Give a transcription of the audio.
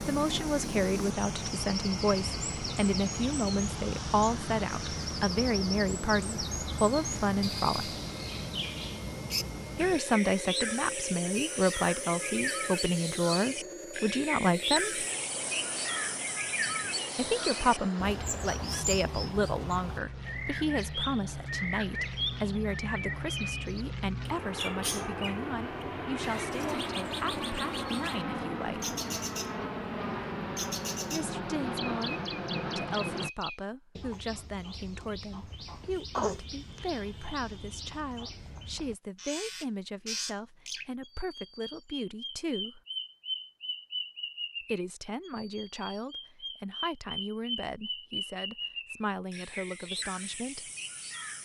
The motion was carried without a dissenting voice, and in a few moments they all set out, a very merry party, full of fun and frolic. "Here are some dissected maps, Mary," replied Elsie, opening a drawer. "Would you not like them?" "I think your papa might let you stay up a little longer, but he has promised that tonight, as we are to have the Christmas tree and ever so much will be going on, you shall stay until 9:30 if you like." "Mr. Dinsmore," to Elsie's papa, who just then came toward them, "you ought to be very proud of this child. She is the very image of yourself, and a perfect little beauty, too." "It is 10, my dear child, and high time you were in bed," he said, smiling at her look of astonishment.